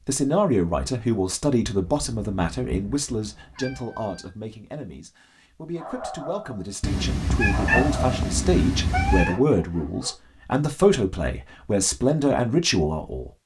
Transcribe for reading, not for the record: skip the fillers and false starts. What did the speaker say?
The scenario writer, who will study to the bottom of the matter in Whistler's gentle art of making enemies, will be equipped to welcome the distinction between the old-fashioned stage, where the word rules, and the photoplay, where splendour and ritual are all.